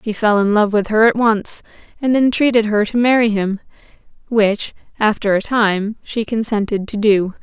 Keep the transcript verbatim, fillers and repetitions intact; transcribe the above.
He fell in love with her at once, and entreated her to marry him, which, after a time, she consented to do.